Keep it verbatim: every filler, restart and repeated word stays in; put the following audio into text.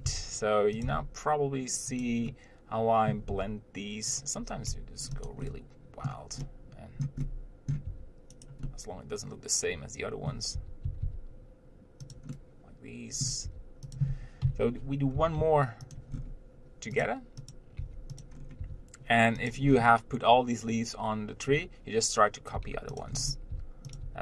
So you now probably see how I blend these. Sometimes you just go really wild, and as long as it doesn't look the same as the other ones, like these. So we do one more together. And if you have put all these leaves on the tree, you just try to copy other ones.